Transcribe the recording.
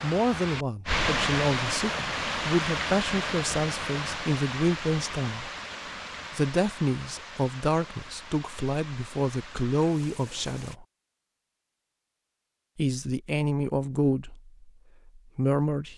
More than one option-only super would have fashioned her son's face in the Gwynplaine style. The Daphnes of darkness took flight before the Chloe of shadow. "Is the enemy of good," murmured